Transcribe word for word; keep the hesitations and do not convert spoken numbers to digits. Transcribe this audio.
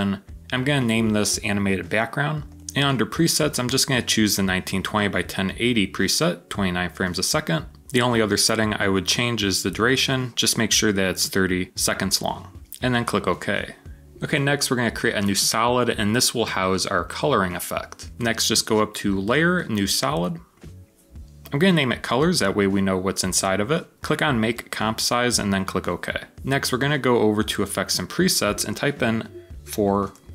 I'm going to name this animated background. And under presets, I'm just going to choose the nineteen twenty by ten eighty preset, twenty-nine frames a second. The only other setting I would change is the duration. Just make sure that it's thirty seconds long. And then click OK. Okay, next we're going to create a new solid, and this will house our coloring effect. Next, just go up to Layer, New Solid. I'm going to name it Colors, that way we know what's inside of it. Click on Make Comp Size and then click OK. Next, we're going to go over to Effects and Presets and type in four